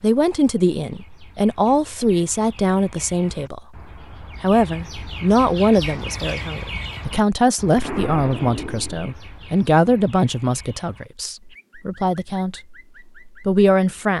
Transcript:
They went into the inn, and all three sat down at the same table. However, not one of them was very hungry. The Countess left the Earl of Monte Cristo and gathered a bunch of muscatel grapes. Replied the Count, "But we are in France.